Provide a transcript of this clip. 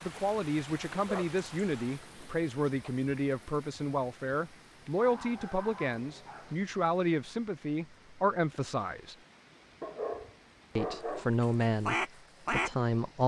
The qualities which accompany this unity, praiseworthy community of purpose and welfare, loyalty to public ends, mutuality of sympathy, are emphasized. For no man, the time